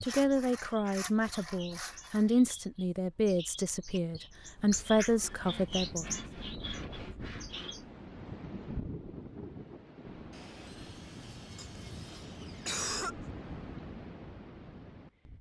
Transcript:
Together they cried Matabor, and instantly their beards disappeared, and feathers covered their bodies.